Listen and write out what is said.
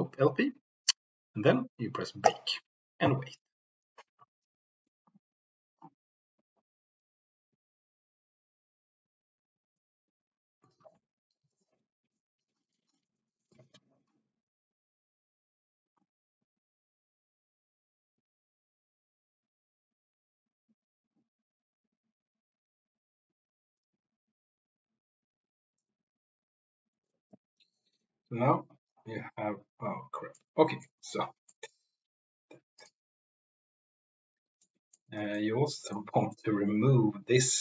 LP, and then you press bake and wait. Now you have, oh crap, okay, so you also want to remove this